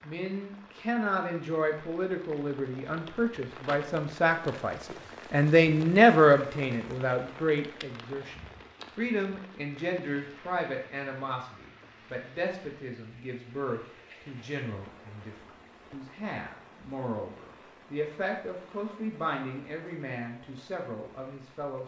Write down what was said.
Men cannot enjoy political liberty unpurchased by some sacrifices, and they never obtain it without great exertion. Freedom engenders private animosity, but despotism gives birth to general indifference. Have, moreover, the effect of closely binding every man to several of his fellow